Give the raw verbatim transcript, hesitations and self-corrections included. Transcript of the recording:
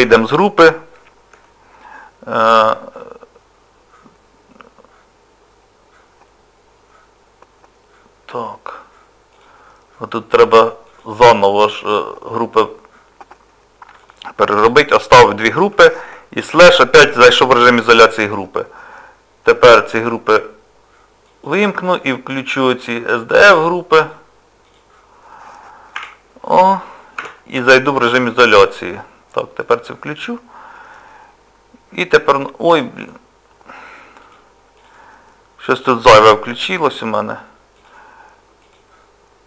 Вийдемо з групи. Так. Тут треба заново ж групи переробити. Оставив дві групи і слеш опять зайшов в режим ізоляції групи. Тепер ці групи вимкну і включу ці ес ді еф групи. О, і зайду в режим ізоляції. Так, тепер це включу. І тепер... Ой, блін. Щось тут зайве включилось у мене.